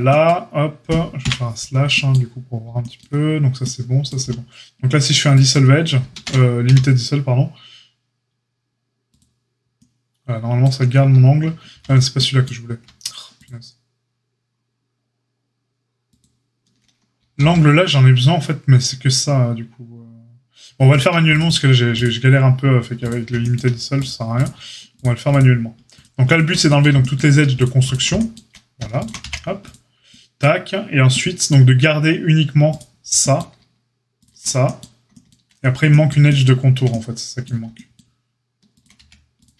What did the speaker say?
là, hop, je vais faire un slash du coup pour voir un petit peu, donc ça c'est bon, ça c'est bon. Donc là si je fais un dissolve edge, limited dissolve pardon, voilà, normalement ça garde mon angle, c'est pas celui-là que je voulais. Oh, l'angle là j'en ai besoin en fait, mais c'est que ça du coup. Bon, on va le faire manuellement parce que là je galère un peu, fait qu'avec le limited dissolve ça sert à rien, on va le faire manuellement. Donc là le but c'est d'enlever donc toutes les edges de construction, voilà, hop. Tac, et ensuite, donc de garder uniquement ça, ça, et après il me manque une edge de contour en fait, c'est ça qui me manque.